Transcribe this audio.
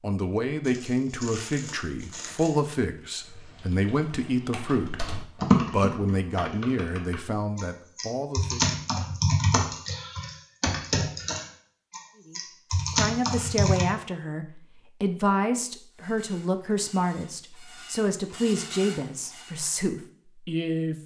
On the way they came to a fig tree full of figs, and they went to eat the fruit. But when they got near, they found that all the figs... Crying up the stairway after her, advised her to look her smartest, so as to please Jabez, forsooth. If